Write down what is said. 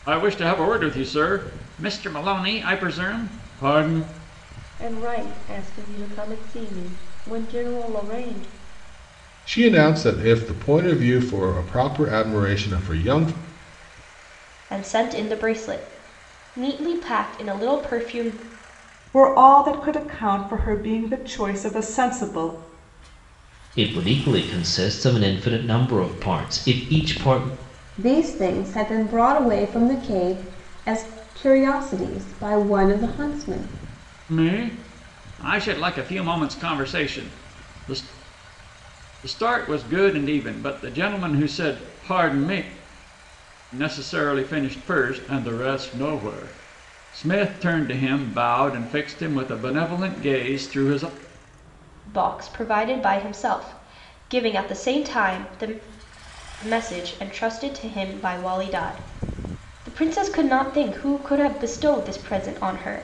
I wish to have a word with you, sir. Mr. Maloney, I presume? Pardon? And Wright asking you to come and see me. When General Lorraine... She announced that if the point of view for a proper admiration of her young... And sent in the bracelet, neatly packed in a little perfume, were all that could account for her being the choice of a sensible. It would equally consist of an infinite number of parts, if each part... These things had been brought away from the cave as curiosities by one of the huntsmen. Me? I should like a few moments' conversation. The start was good and even, but the gentleman who said, "Pardon me," necessarily finished first, and the rest nowhere. Smith turned to him, bowed, and fixed him with a benevolent gaze through his box provided by himself, giving at the same time the message entrusted to him by Wali Dad. The princess could not think who could have bestowed this present on her,